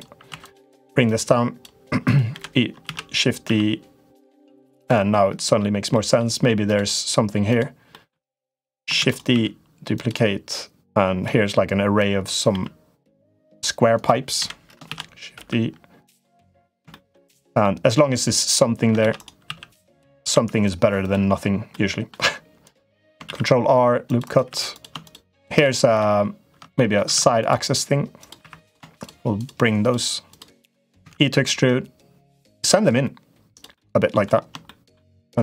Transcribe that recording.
bring this down, Shift E, and now it suddenly makes more sense. Maybe there's something here. Shift E, duplicate, and here's like an array of some square pipes. Shift E. And as long as there's something there, something is better than nothing, usually. Control R, loop cut. Here's maybe a side axis thing. We'll bring those. E to extrude. Send them in. A bit like that.